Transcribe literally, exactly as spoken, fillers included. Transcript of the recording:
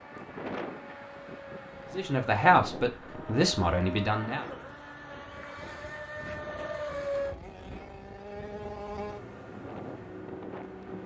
Position of the house, but this might only be done now.